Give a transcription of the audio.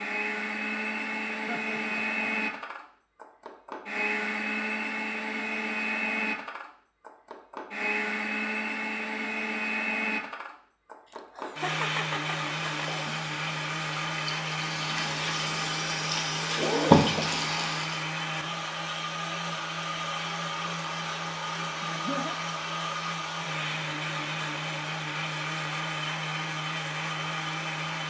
(no speech)